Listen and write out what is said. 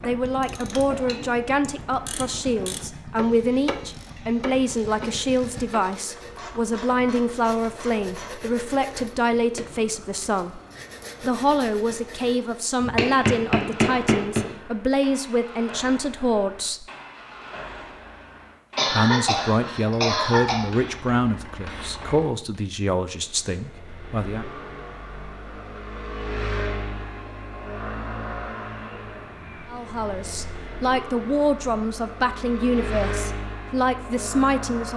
They were like a border of gigantic upthrust shields, and within each, emblazoned like a shield's device, was a blinding flower of flame, the reflected, dilated face of the sun. The hollow was a cave of some Aladdin of the Titans, ablaze with enchanted hoards. Bands of bright yellow occurred in the rich brown of the cliffs, caused, the geologists think, by the Valhallas, like the war drums of battling universe, like the smitings